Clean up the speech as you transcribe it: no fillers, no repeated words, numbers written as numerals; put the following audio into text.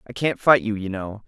I can't fight you, you know.